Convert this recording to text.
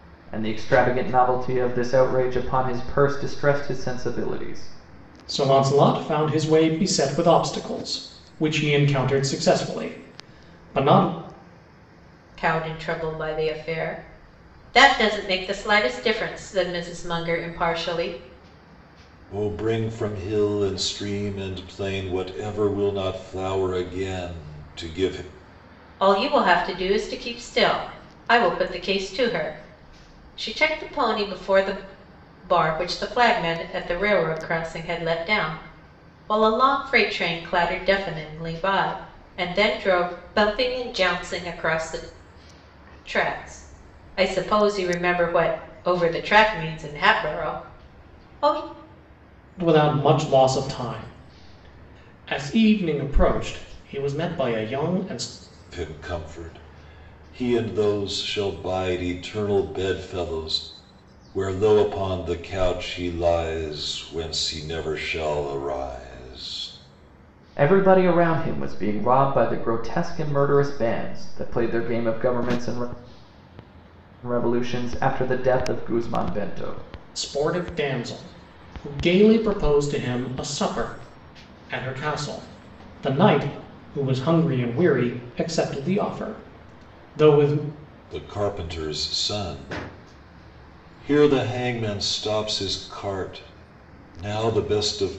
and the extravagant novelty of this outrage upon his purse distressed his sensibilities. Sir Launcelot found his way beset with obstacles, which he encountered successfully, but not cowed and troubled by the affair. That doesn't make the slightest difference, said Mrs. Munger impartially. Oh, bring from hill and stream and plain whatever will not flower again to give him. All you will have to do is to keep still. I will put the case to her. She checked the pony before the bar which the flagman at the railroad crossing had let down, while a long freight train clattered deafeningly by, and then drove bumping and jouncing across the tracks. I suppose you remember what over the track means in Hatboro. Oh, without much loss of time. As evening approached, he was met by a young and in comfort. He and those shall bide eternal bedfellows, where low upon the couch he lies, whence he never shall arise. Everybody around him was being robbed by the grotesque and murderous bands that played their game of governments and revolutions after the death of Guzman Bento. Sportive damsel, who gaily proposed to him a supper at her castle. The knight, who was hungry and weary, accepted the offer, though with the carpenter's son. Here the hangman stops his cart. Now the best of